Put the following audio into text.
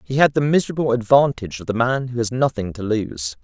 He had the miserable advantage of the man who has nothing to lose.